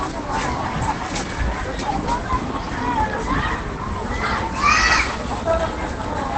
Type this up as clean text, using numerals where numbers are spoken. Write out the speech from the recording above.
(no speech)